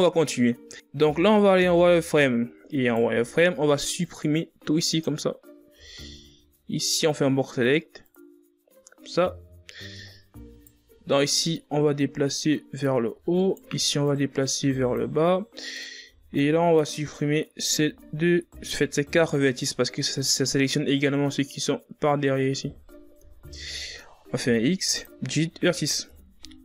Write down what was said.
On va continuer. Donc là, on va aller en wireframe. Et en wireframe, on va supprimer tout ici, comme ça. Ici, on fait un board select. Comme ça. Donc ici, on va déplacer vers le haut. Ici, on va déplacer vers le bas. Et là, on va supprimer ces 4 vertices parce que ça sélectionne également ceux qui sont par derrière ici. On va faire un X, digit vertice.